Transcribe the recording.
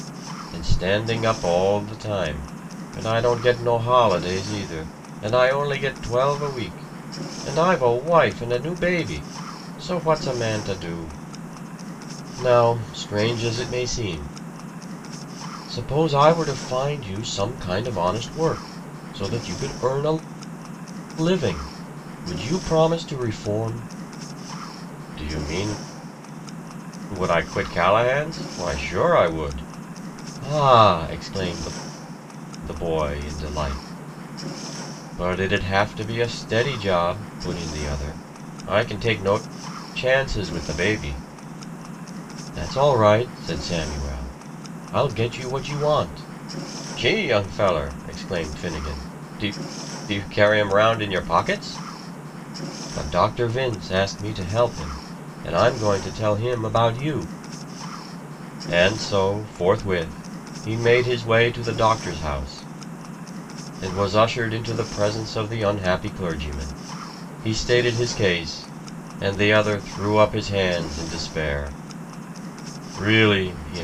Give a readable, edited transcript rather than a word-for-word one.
and standing up all the time. And I don't get no holidays either, and I only get 12 a week. And I've a wife and a new baby, so what's a man to do? Now, strange as it may seem, suppose I were to find you some kind of honest work, so that you could earn a living. Would you promise to reform? Do you mean, would I quit Callahan's? Why, sure I would. Ah, exclaimed the boy in delight. But it'd have to be a steady job, put in the other. I can take no chances with the baby. That's all right, said Samuel. I'll get you what you want. Gee, young feller, exclaimed Finnegan. Do you carry him around in your pockets? But Dr. Vince asked me to help him, and I'm going to tell him about you. And so, forthwith, he made his way to the doctor's house, and was ushered into the presence of the unhappy clergyman. He stated his case, and the other threw up his hands in despair. Really, he